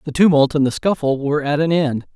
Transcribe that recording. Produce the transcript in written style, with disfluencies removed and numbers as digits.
The tumult and the scuffle were at an end.